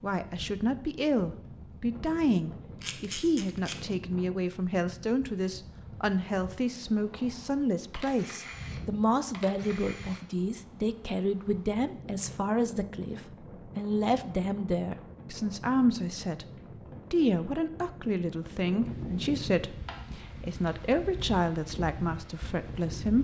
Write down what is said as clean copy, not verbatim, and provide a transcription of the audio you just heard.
Why, I should not be ill, be dying, if he had not taken me away from Helstone to this unhealthy, smoky, sunless place. The most valuable of these they carried with them as far as the cliff, and left them there. Vixen's arms, I said. Dear, what an ugly little thing. And she said, it's not every child that's like Master Fred, bless him.